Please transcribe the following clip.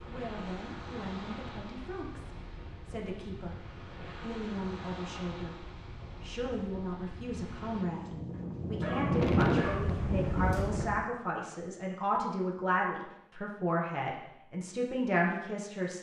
"Well then, lend him the 20 francs," said the keeper, leaning on the other shoulder. "Surely you will not refuse a comrade." "We can't do much, but we can make our little sacrifices, and ought to do it gladly," her forehead, and stooping down he kissed her